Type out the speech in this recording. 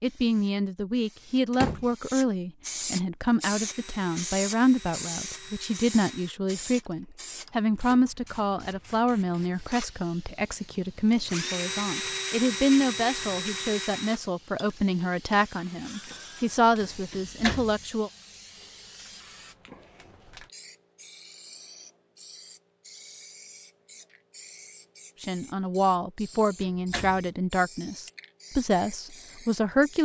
It being the end of the week, he had left work early, and had come out of the town by a roundabout route which he did not usually frequent, having promised to call at a flour mill near Crescombe to execute a commission for his aunt. It had been no vessel who chose that missile for opening her attack on him. He saw this with his intellectual on a wall before being enshrouded in darkness. Was a Hercules